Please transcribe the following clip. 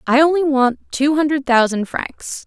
I only want 200,000 francs.